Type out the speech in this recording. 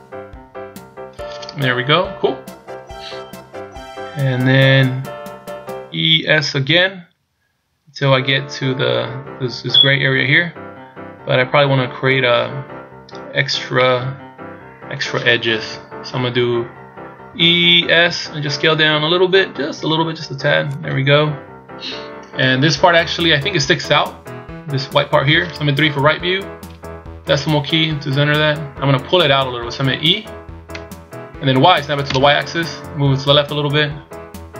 There we go. Cool. And then ES again until I get to this gray area here. But I probably want to create extra edges. So I'm gonna do ES and just scale down a little bit, just a tad. There we go. And this part actually, I think it sticks out. This white part here. So I'm at 3 for right view. Decimal key to center that. I'm gonna pull it out a little. So I'm at E. And then Y, snap it to the Y axis. Move it to the left a little bit.